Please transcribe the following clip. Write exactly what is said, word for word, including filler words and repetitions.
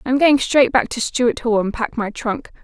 I'm going straight back to Stuart Hall and pack my trunk.